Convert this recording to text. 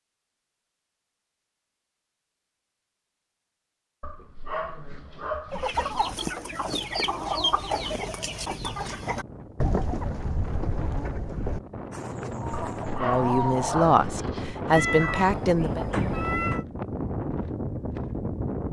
Volume is lost, has been packed in the bag.